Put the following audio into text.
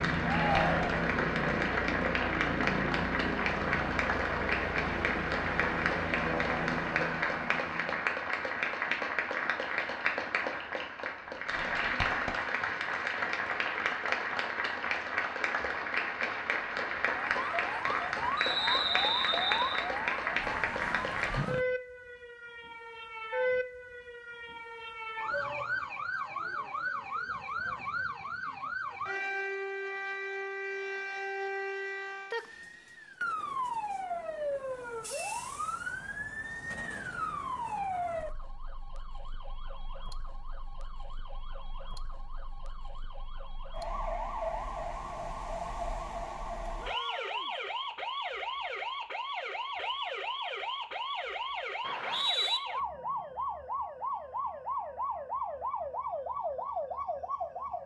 (no speech)